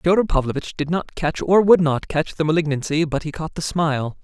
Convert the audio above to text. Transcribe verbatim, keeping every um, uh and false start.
Fyodor Pavlovich did not catch or would not catch the malignancy, but he caught the smile.